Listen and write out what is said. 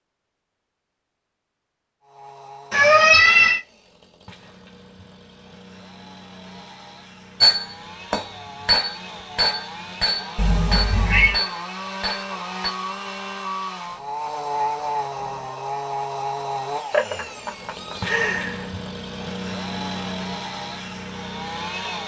(no speech)